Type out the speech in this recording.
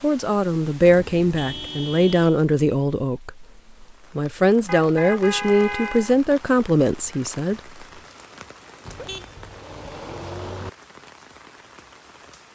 Towards autumn the bear came back and lay down under the old oak. "My friends down there wish me to present their compliments," he said.